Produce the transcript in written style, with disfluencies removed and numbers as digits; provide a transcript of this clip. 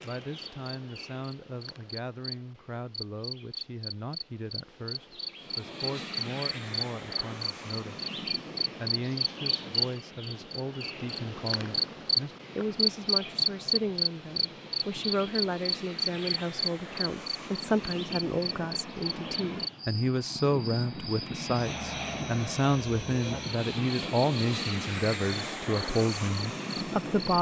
By this time the sound of a gathering crowd below, which he had not heeded at first, was forced more and more upon his notice, and the anxious voice of his oldest deacon calling, It was Mrs. Montessori's sitting room, then, where she wrote her letters and examined household accounts, and sometimes had an old gossip in to tea. And he was so rapt with the sights and the sounds within that it needed all nations' endeavors to uphold him. Up the